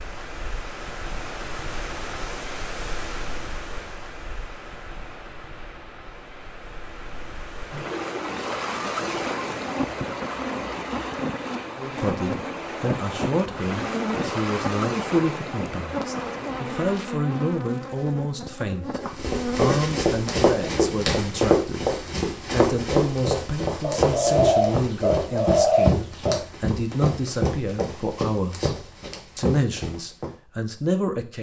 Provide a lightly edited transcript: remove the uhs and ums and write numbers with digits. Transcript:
Body. Then assured him that he was now fully hypnotized. He felt for a moment almost faint. Arms and legs were contracted, and an almost painful sensation lingered in the skin, and did not disappear for hours. Tenacious, and never a